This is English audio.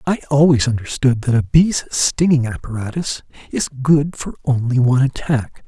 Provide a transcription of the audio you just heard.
I always understood that a bee's stinging apparatus is good for only one attack,